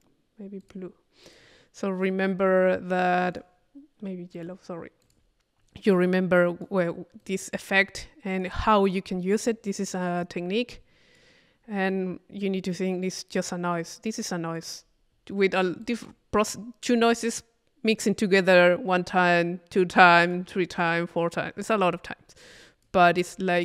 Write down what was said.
maybe blue. So remember that, maybe yellow, sorry. You remember this effect and how you can use it. This is a technique. And you need to think this is just a noise. This is a noise with two noises mixing together 1 time, 2 times, 3 times, 4 times. It's a lot of times, but it's like